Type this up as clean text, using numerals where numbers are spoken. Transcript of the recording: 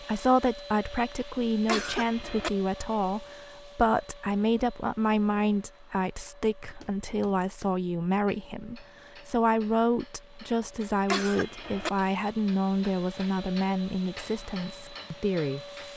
I saw that I'd practically no chance with you at all, but I made up my mind I'd stick until I saw you marry him. So I wrote just as I would if I hadn't known there was another man in existence. Theory.